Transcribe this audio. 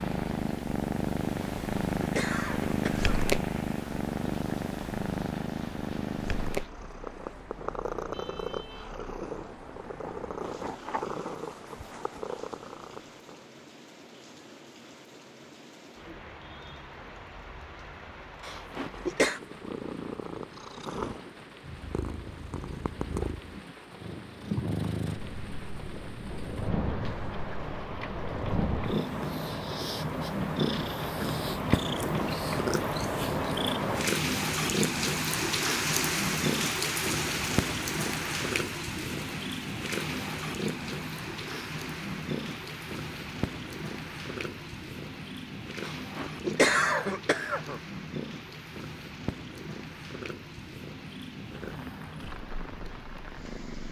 (no speech)